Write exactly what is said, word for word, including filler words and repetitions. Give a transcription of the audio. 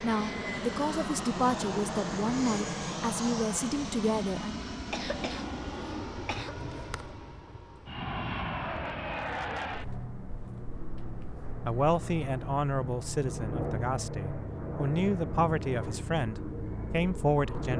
Now, the cause of his departure was that one night, as we were sitting together, a wealthy and honorable citizen of Tagaste, who knew the poverty of his friend, came forward generously.